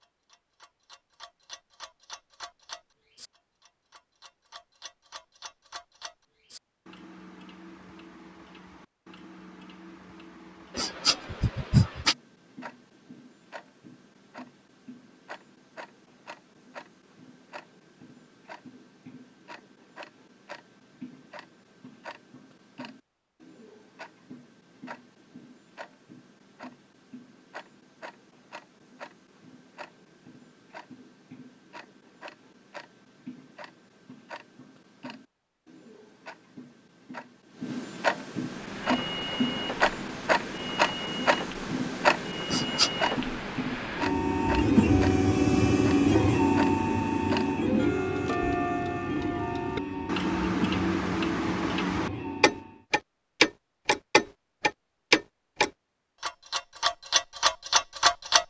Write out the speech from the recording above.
(no speech)